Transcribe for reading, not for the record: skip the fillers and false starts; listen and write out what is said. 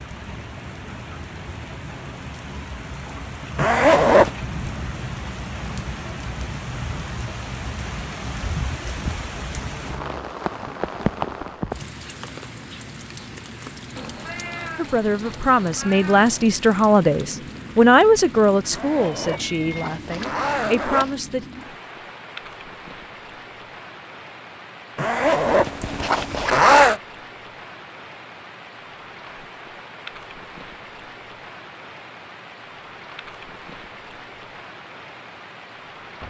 Her brother of a promise made last Easter holidays. When I was a girl at school, said she, laughing, a promise that...